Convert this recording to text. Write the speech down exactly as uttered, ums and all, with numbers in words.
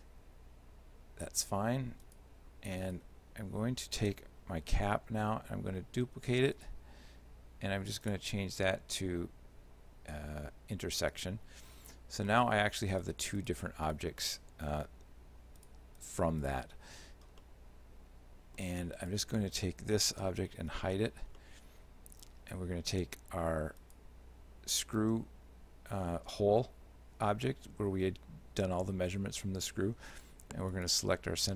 That's fine. And I'm going to take my cap now. I'm going to duplicate it, and I'm just going to change that to uh, intersection. So now I actually have the two different objects uh, from that. And I'm just going to take this object and hide it. And we're going to take our screw uh, hole object where we had done all the measurements from the screw, and we're going to select our center